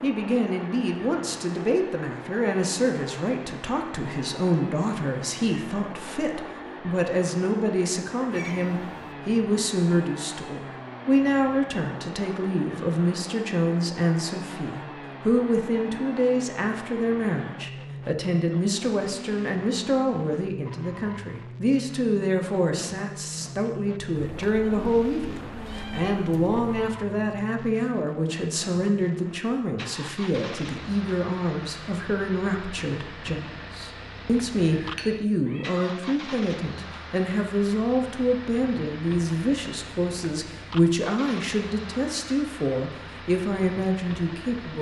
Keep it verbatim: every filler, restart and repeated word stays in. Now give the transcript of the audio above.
He began indeed once to debate the matter, and assert his right to talk to his own daughter as he thought fit, but as nobody seconded him, he was soon reduced to order. We now return to take leave of Mister Jones and Sophia, who within two days after their marriage attended Mister Western and Mister Allworthy into the country. These two therefore sat stoutly to it during the whole evening, and long after that happy hour which had surrendered the charming Sophia to the eager arms of her enraptured Jones. It seems me that you are a true penitent, and have resolved to abandon these vicious courses which I should detest you for, if I imagined you capable